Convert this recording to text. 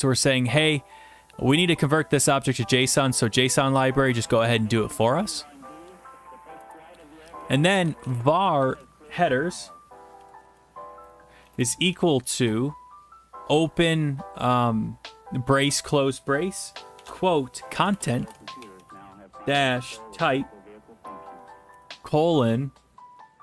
So we're saying, hey, we need to convert this object to JSON, so JSON library, just go ahead and do it for us. And then var headers is equal to open brace, close brace, quote, content dash type colon